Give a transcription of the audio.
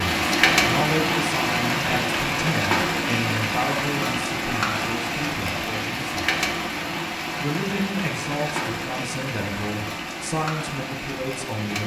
All over the sign at 10 in Bible and supernatural speaking. Religion exalts the transcendental, science manipulates only